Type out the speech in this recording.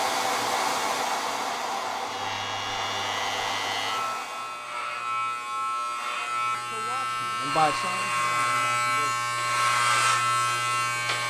And by songs.